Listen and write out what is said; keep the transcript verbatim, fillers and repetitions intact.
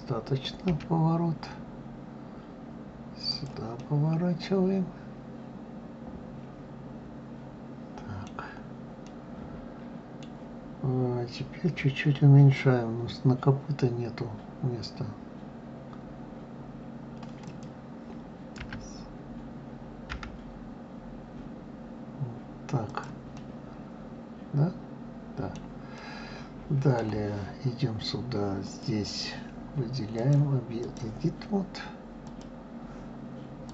Достаточно поворот. Сюда поворачиваем. Так. А теперь чуть-чуть уменьшаем. У нас на копыта нету места. Так. Да? Да. Далее идем сюда. Здесь выделяем Edit вот.